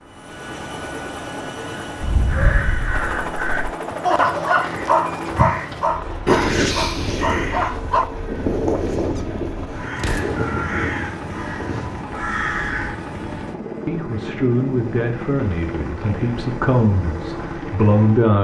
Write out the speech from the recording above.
Strewn with dead fir needles and heaps of cones blown down.